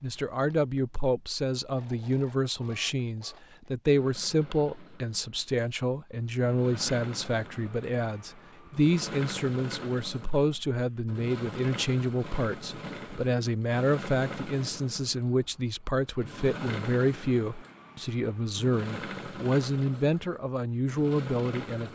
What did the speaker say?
Mr. R.W. Pope says of the universal machines that they were simple and substantial and generally satisfactory, but adds, these instruments were supposed to have been made with interchangeable parts, but as a matter of fact the instances in which these parts would fit were very few. The University of Missouri was an inventor of unusual ability and